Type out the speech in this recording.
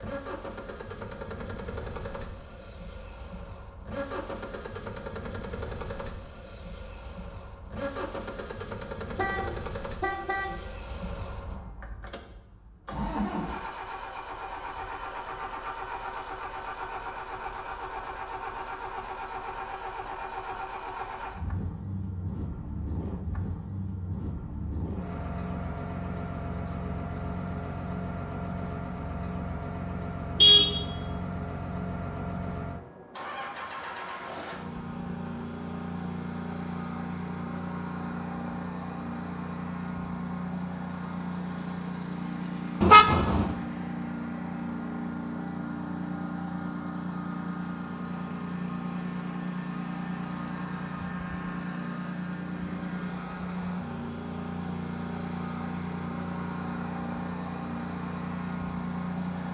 (no speech)